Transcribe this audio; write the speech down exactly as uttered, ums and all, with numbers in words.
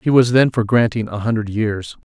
He was then for granting a hundred years.